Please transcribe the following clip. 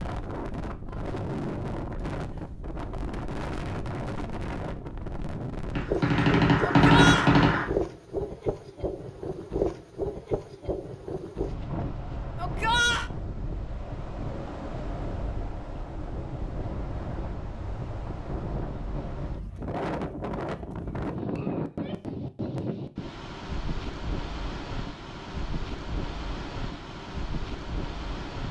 (no speech)